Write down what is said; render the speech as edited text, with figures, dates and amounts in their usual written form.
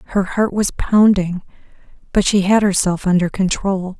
Her heart was pounding, but she had herself under control.